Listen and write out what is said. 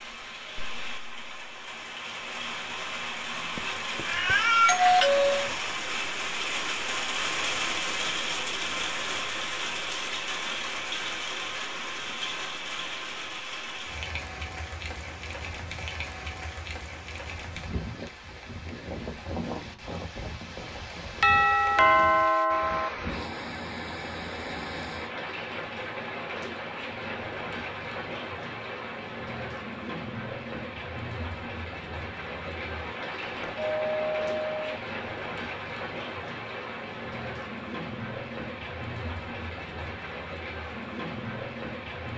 (no speech)